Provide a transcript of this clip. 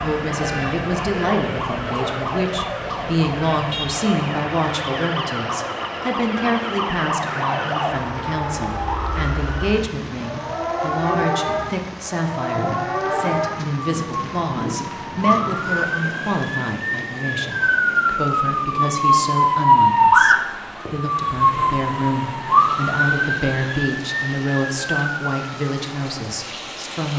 Old Mrs. Mingott was delighted with the engagement which, being long foreseen by watchful relatives, had been carefully passed upon in a friendly council, and the engagement ring, a large, thick sapphire, set in invisible claws, met with her unqualified admiration. Beaufort, because he's so unlike us. He looked about the bare room, and out at the bare beach and the row of stark white village houses, strung